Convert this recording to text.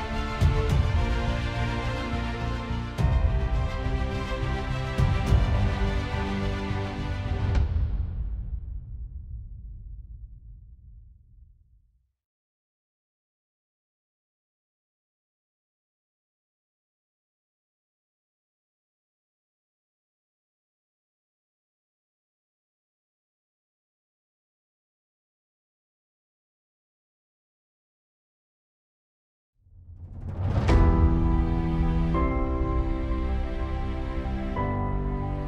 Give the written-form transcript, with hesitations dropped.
(no speech)